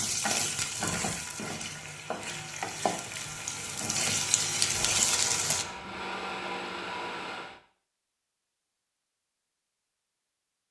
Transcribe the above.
(no speech)